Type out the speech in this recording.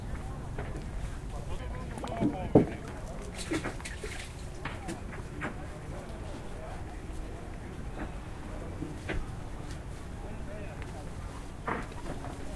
(no speech)